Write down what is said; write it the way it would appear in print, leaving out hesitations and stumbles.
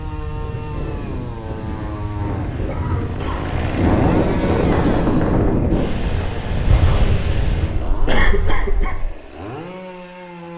(no speech)